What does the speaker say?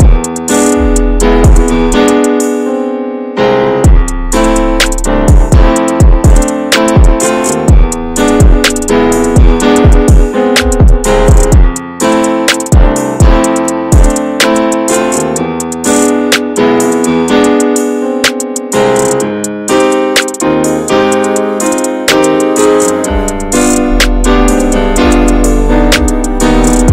(no speech)